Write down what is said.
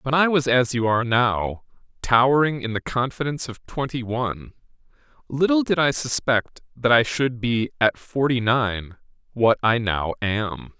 When I was as you are now, towering in the confidence of 21, little did I suspect that I should be at 49 what I now am.